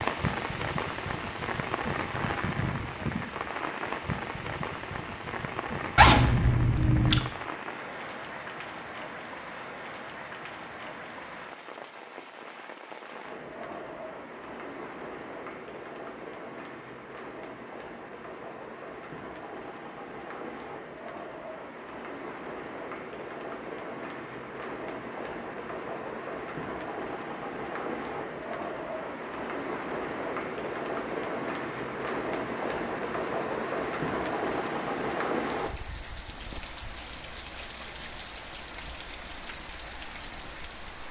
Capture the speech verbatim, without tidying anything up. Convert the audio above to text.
(no speech)